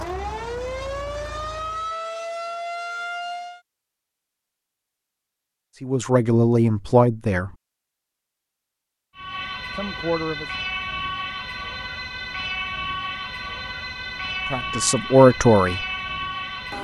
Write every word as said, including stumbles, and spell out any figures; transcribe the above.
He was regularly employed there. Some quarter of his practice of oratory.